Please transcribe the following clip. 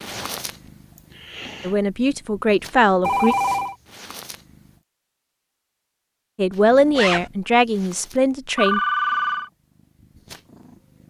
When a beautiful great fowl of green head well in the air and dragging his splendid train